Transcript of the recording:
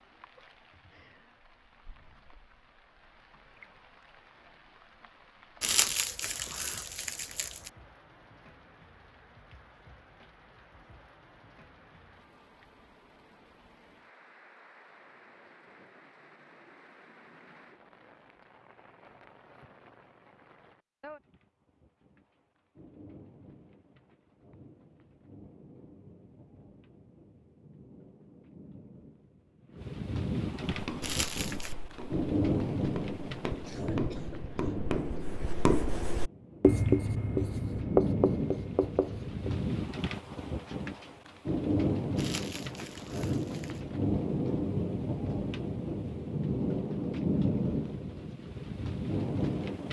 (no speech)